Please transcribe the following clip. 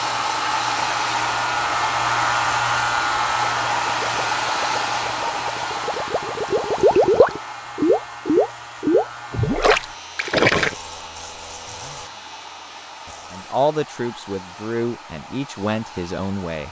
And all the troops withdrew, and each went his own way.